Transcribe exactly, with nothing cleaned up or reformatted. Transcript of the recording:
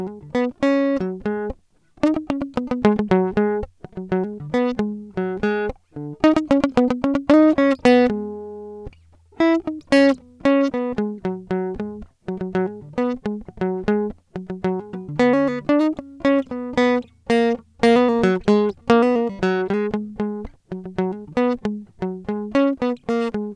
(no speech)